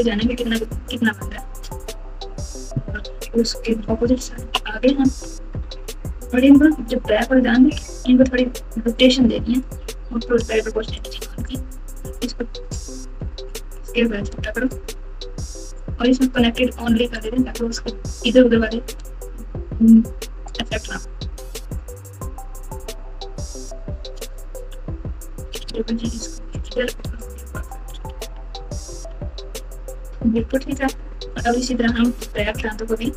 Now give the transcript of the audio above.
जाने में कितना बन रहा है। उसके ऑपोजिट साइड आगे हम थोड़ी इनको जो बैक पर ध्यान दें, इनको थोड़ी रोटेशन देनी है और फिर उस बैक पर कुछ इसको स्केल पर छोटा करो और इसमें कनेक्टेड ऑनली कर देते हैं ताकि उसको इधर उधर वाले इफेक्ट ना बिल्कुल ठीक है। अब इसी तरह हम बैक प्रांतों को भी